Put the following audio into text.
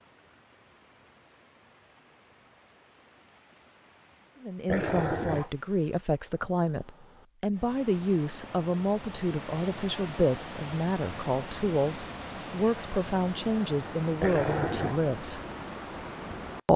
Even in some slight degree affects the climate, and by the use of a multitude of artificial bits of matter called tools, works profound changes in the world in which he lives.